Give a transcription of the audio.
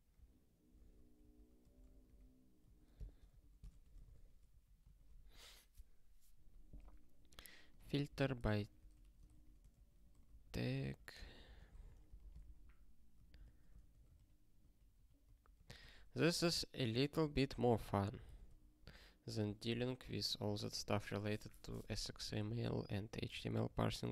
Filter by tag. This is a little bit more fun than dealing with all that stuff related to SXML and HTML parsing